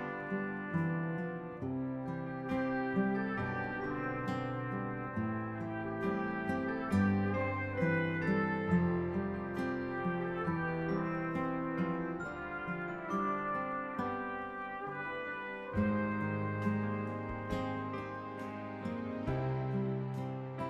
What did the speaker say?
(no speech)